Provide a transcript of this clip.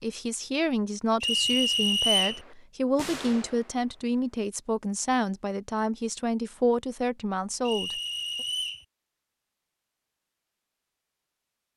If his hearing is not too seriously impaired, he will begin to attempt to imitate spoken sounds by the time he is 24 to 30 months old.